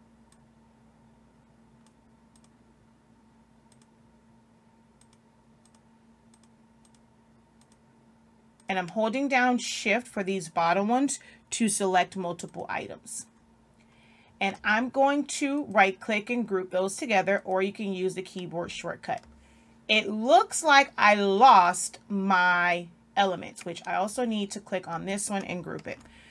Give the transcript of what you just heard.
And I'm holding down Shift for these bottom ones to select multiple items. And I'm going to right click and group those together, or you can use the keyboard shortcut. It looks like I lost my elements, which I also need to click on this one and group it.